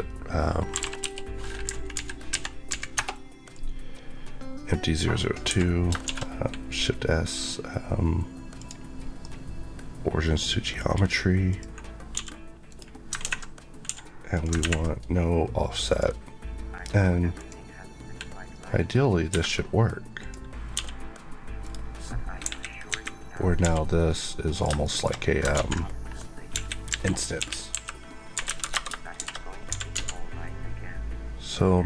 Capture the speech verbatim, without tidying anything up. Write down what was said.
uh, empty zero zero two, uh, shift S, um, origins to geometry, and we want no offset, and ideally this should work. Where now this is almost like a um, instance. So